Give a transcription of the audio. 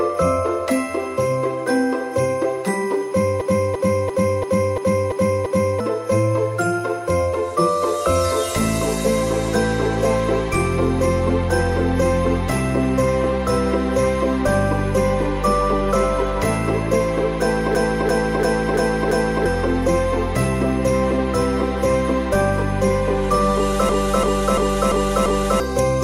(no speech)